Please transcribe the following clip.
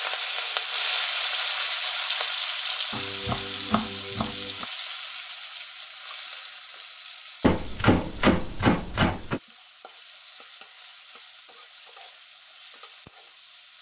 (no speech)